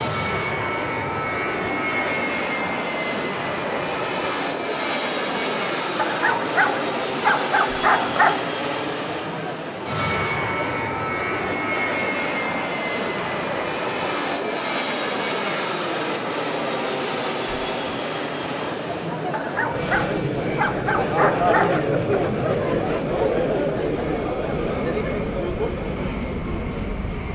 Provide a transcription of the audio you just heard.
(no speech)